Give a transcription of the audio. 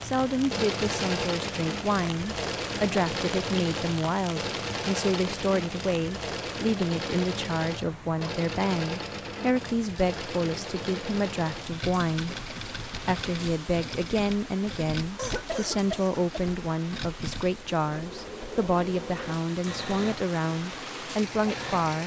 Seldom did the Centaurs drink wine. A draught of it made them wild, and so they stored it away, leaving it in the charge of one of their band. Heracles begged Pholus to give him a draught of wine. After he had begged again and again, the Centaur opened one of his great jars, the body of the hound, and swung it around, and flung it far.